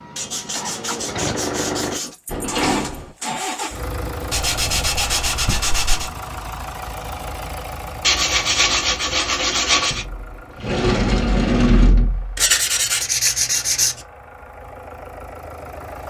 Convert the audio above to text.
(no speech)